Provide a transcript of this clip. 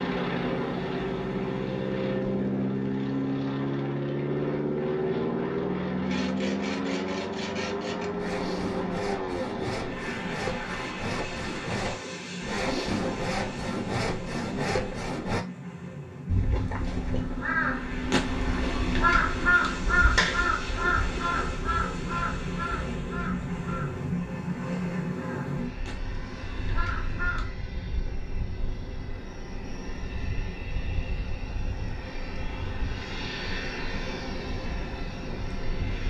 (no speech)